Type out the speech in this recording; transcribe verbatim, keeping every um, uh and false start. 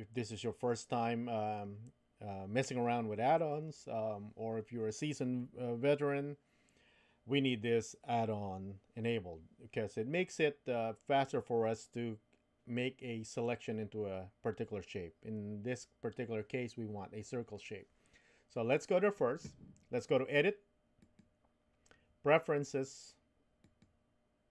If this is your first time um, uh, messing around with add-ons, um, or if you're a seasoned uh, veteran, we need this add-on enabled because it makes it uh, faster for us to make a selection into a particular shape. In this particular case, we want a circle shape. So let's go there first. Let's go to Edit, Preferences,